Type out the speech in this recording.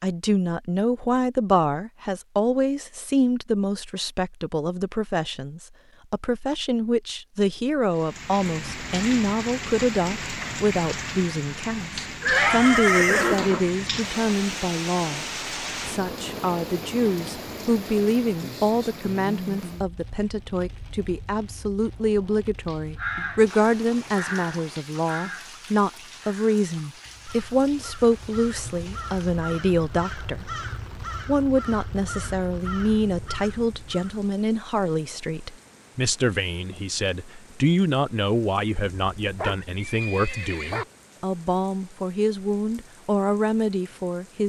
I do not know why the bar has always seemed the most respectable of the professions, a profession which the hero of almost any novel could adopt without losing caste. Some believe that it is determined by law. Such are the Jews, who, believing all the commandments of the Pentateuch to be absolutely obligatory, regard them as matters of law, not of reason. If one spoke loosely of an ideal doctor, one would not necessarily mean a titled gentleman in Harley Street. "Mr. Vane," he said, "do you not know why you have not yet done anything worth doing?" A balm for his wound, or a remedy for his